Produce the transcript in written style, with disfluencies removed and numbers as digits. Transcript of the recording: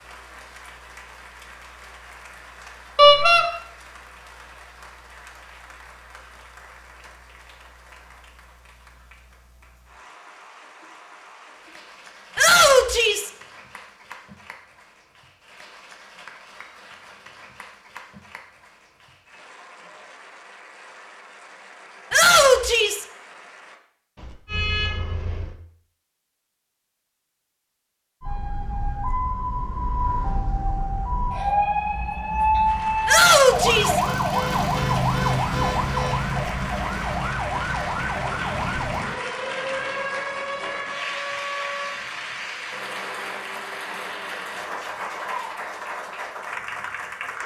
(no speech)